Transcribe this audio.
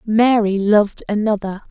Mary loved another.